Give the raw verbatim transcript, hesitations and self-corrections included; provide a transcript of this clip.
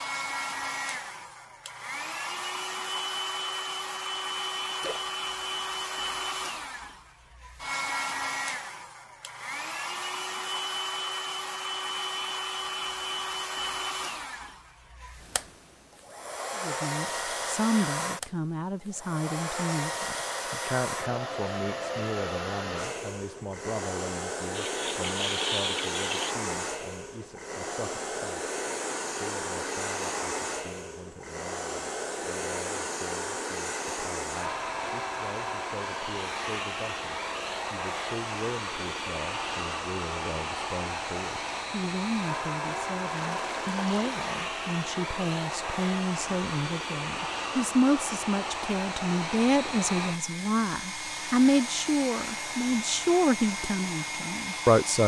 Somebody come out of his hiding to meet her. You can't come from me nearer than London, unless my brother learns you from the other side of the River Thames on the Essex or Suffolk coast. There my father has to spend the winter in Ireland, and I will serve him to pay out. This way he showed a pair of silver buttons. He would soon learn to apply to his real well-disposed boy. He was only thirty-seven, and well when she passed painlessly into death. He's most as much cared to me dead as he was alive. I made sure, made sure he'd come after me. Wrote so